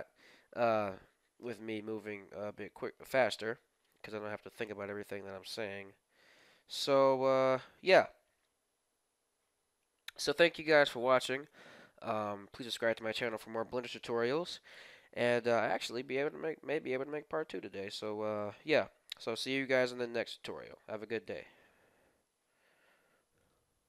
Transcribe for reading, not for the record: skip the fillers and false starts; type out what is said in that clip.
with me moving a bit faster, because I don't have to think about everything that I'm saying. So, yeah. So thank you guys for watching. Please subscribe to my channel for more Blender tutorials. And I actually may be able to make part 2 today. So, yeah. So see you guys in the next tutorial. Have a good day.